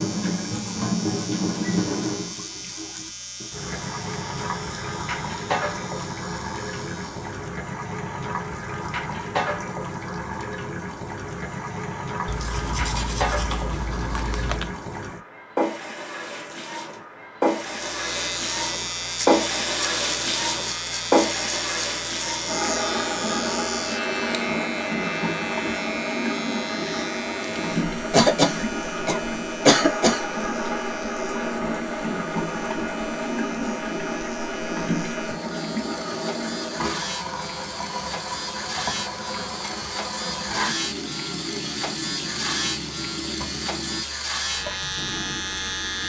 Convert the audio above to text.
(no speech)